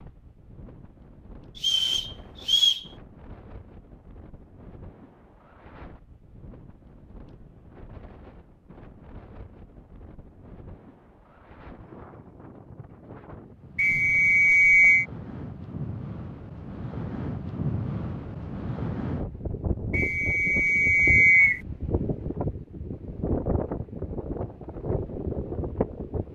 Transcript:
(no speech)